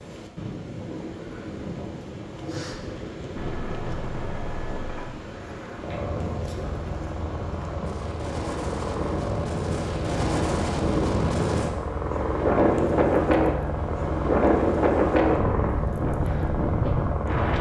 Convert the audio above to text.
(no speech)